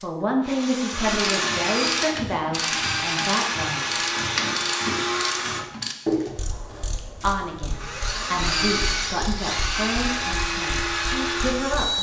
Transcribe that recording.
Well, one thing Mrs. Pebble was very strict about, and that was on again, and the boots buttoned up firm and tight. Give her up.